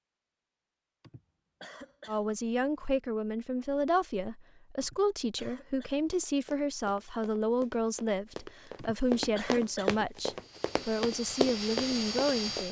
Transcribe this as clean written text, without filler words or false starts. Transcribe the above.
Was a young Quaker woman from Philadelphia, a schoolteacher who came to see for herself how the Lowell girls lived, of whom she had heard so much, for it was a sea of living and growing things.